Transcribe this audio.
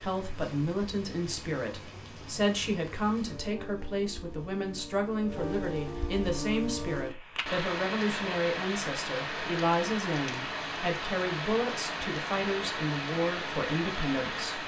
health but militant in spirit, said she had come to take her place with the women struggling for liberty in the same spirit that her revolutionary ancestor, Eliza Zane, had carried bullets to the fighters in the war for independence.